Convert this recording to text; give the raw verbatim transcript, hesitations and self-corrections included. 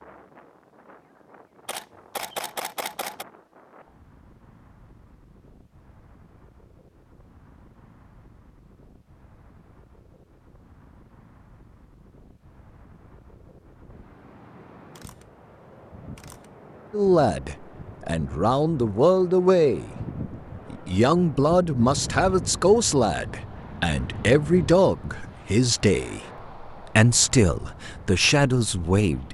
Lad, and round the world away. Young blood must have its course, lad, and every dog his day. And still the shadows waved